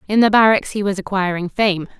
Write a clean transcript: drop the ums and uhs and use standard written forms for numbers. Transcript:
In the barracks he was acquiring fame,